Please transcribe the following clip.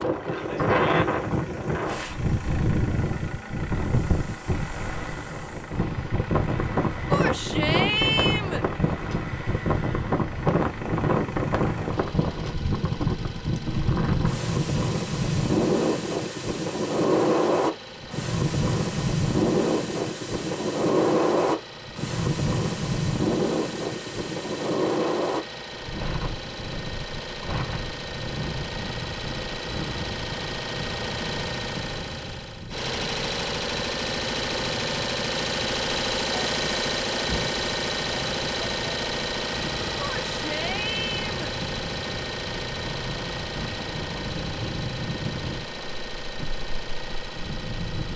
For shame!